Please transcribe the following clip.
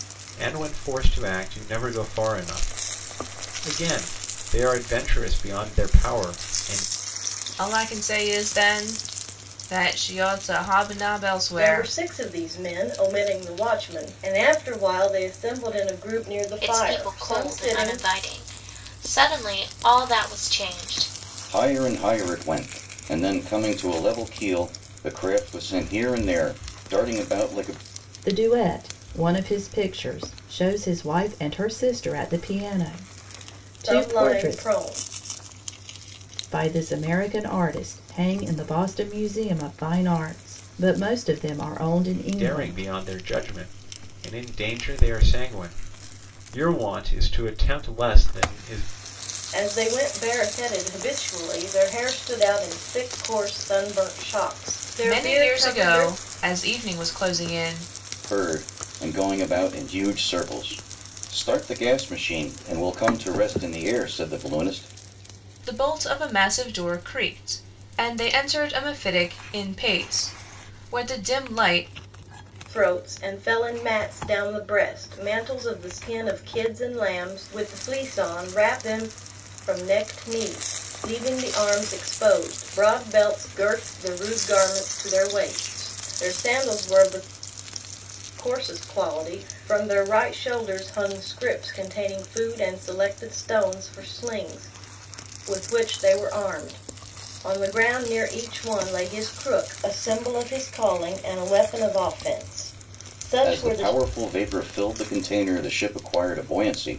and when forced to act, you never go far enough. Again, they are adventurous beyond their power, and all I can say is, then, that she ought to hobnob elsewhere. There were 6 of these men, omitting the watchman, and after a while they assembled in a group near the fire. Its people cold and uninviting. Suddenly, all that was changed. Higher and higher it went, and then coming to a level keel, the craft was sent here and there, darting about like a... The duet, one of his pictures, shows his wife and her sister at the piano. 2 portraits by this American artist hang in the Boston Museum of Fine Arts, but most of them are owned in England. Daring beyond their judgment, and in danger they are sanguine. Your want is to attempt less than is... As they went bareheaded habitually, their hair stood out in thick, coarse, sunburnt shocks. Many years ago, as evening was closing in, heard, and going about in huge circles. Start the gas machine, and we'll come to rest in the air, said the balloonist. The bolt of a massive door creaked, and they entered a mephitic in pace, where the dim light throats and fell in mats down the breast, mantles of the skin of kids and lambs, with the fleece on, wrapped them from neck to knees, leaving the arms exposed. Broad belts girt the rude garments to their waists. Their sandals were of the coarsest quality. From their right shoulders hung scrips containing food and selected stones for slings, with which they were armed. On the ground near each one lay his crook, a symbol of his calling and a weapon of offense. As the powerful vapor filled the container, the ship acquired a buoyancy,